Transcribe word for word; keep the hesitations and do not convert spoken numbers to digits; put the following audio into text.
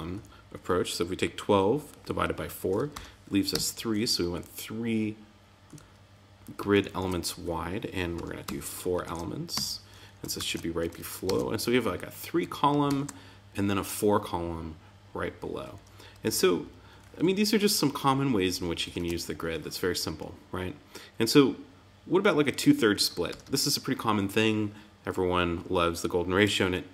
um, approach. So if we take twelve divided by four, it leaves us three. So we went three grid elements wide, and we're going to do four elements. And so this should be right below. And so we have like a three column and then a four column right below. And so, I mean, these are just some common ways in which you can use the grid. That's very simple, right? And so what about like a two-thirds split? This is a pretty common thing. Everyone loves the golden ratio, and it